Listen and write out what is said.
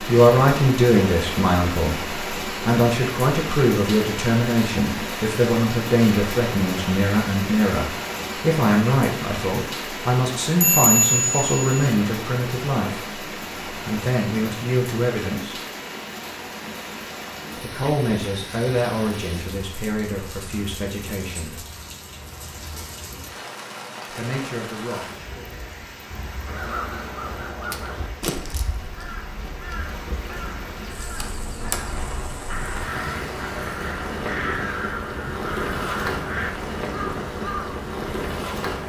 You are right in doing this, my uncle, and I should quite approve of your determination if there were not a danger threatening us nearer and nearer. If I am right, I thought, I must soon find some fossil remains of primitive life, and then we must yield to evidence. The coal measures owe their origin to this period of profuse vegetation. The nature of the rock.